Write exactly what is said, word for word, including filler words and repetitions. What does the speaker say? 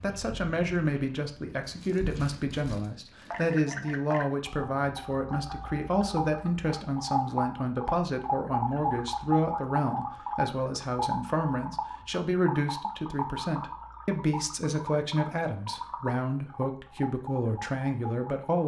that such a measure may be justly executed, it must be generalized. That is, the law which provides for it must decree also that interest on sums lent on deposit or on mortgage throughout the realm, as well as house and farm rents, shall be reduced to three percent. Beasts is a collection of atoms, round, hooked, cubical, or triangular, but all